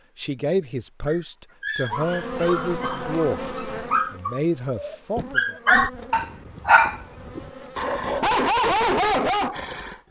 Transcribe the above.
she gave his post to her favourite dwarf, and made her fop of it.